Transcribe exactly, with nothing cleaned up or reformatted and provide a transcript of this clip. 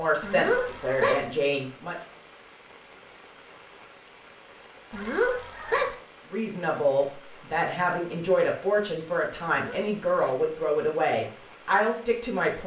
more sense to Claire and Jane. Much reasonable that having enjoyed a fortune for a time, any girl would throw it away. I'll stick to my point.